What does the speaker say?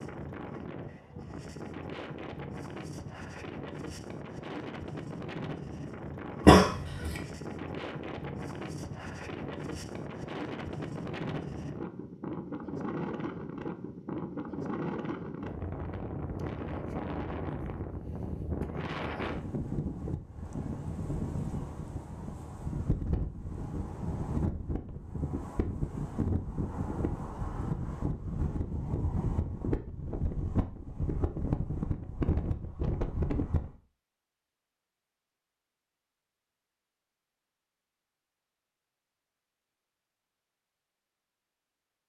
(no speech)